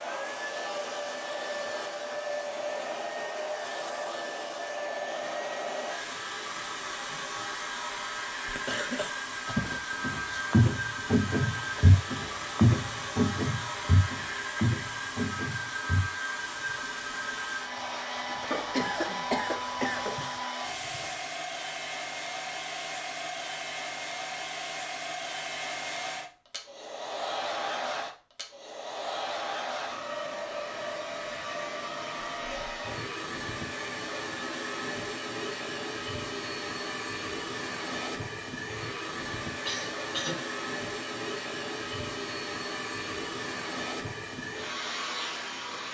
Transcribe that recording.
(no speech)